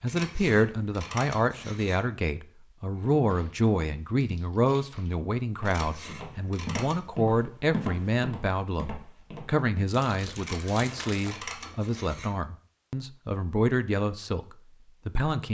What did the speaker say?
As it appeared under the high arch of the outer gate, a roar of joy and greeting arose from the waiting crowd, and with one accord every man bowed low, covering his eyes with the wide sleeve of his left arm, of embroidered yellow silk. The palanquin